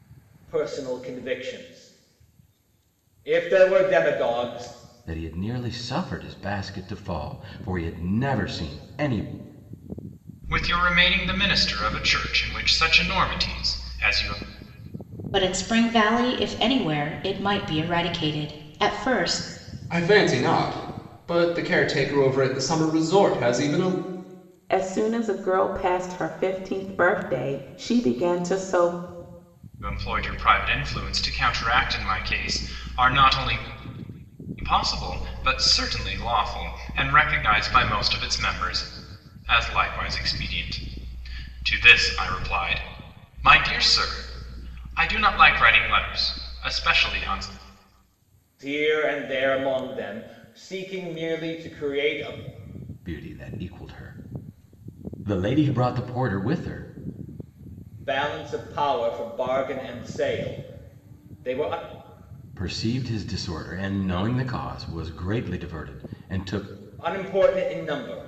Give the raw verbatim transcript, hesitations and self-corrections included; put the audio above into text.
personal convictions. If there were demagogues... That he had nearly suffered his basket to fall, for he had never seen any... With your remaining the minister of a church in which such enormities as you... But in Spring Valley, if anywhere, it might be eradicated. At first... I fancy not. But the caretaker over at the summer resort has even a... As soon as a girl passed her fifteenth birthday, she began to sow... You employed your private influence to counteract in my case are not only possible, but certainly lawful, and recognized by most of its members, as likewise expedient. To this I replied, My dear sir, I do not like writing letters, especially on... Here and there among them, seeking merely to create a... beauty that equaled her. The lady who brought the porter with her. Balance of power for bargain and sale. They were... Un perceived his disorder, and knowing the cause, was greatly diverted, and took... unimportant in number.